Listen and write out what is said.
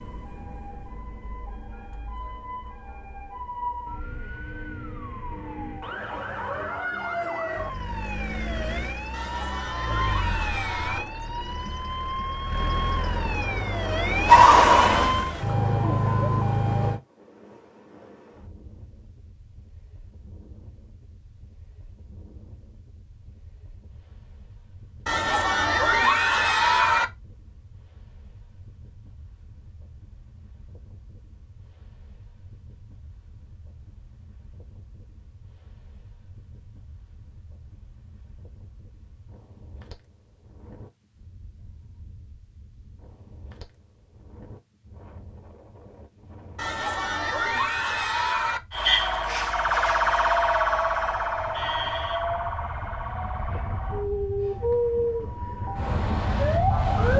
(no speech)